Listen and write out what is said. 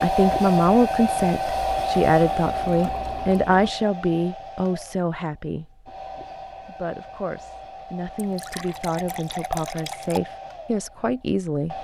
I think Maman will consent, she added thoughtfully, and I shall be, oh, so happy. But, of course, nothing is to be thought of until Papa is safe. Yes, quite easily.